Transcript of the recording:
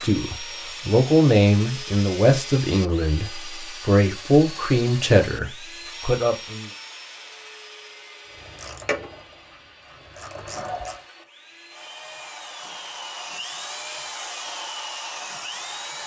2. Local name in the west of England for a full cream cheddar put up in